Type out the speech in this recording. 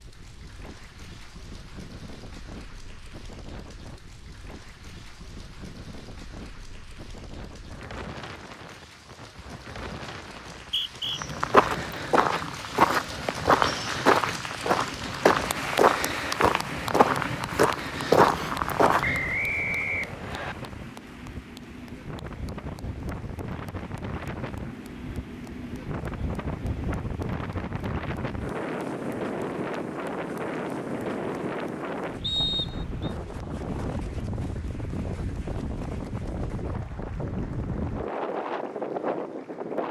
(no speech)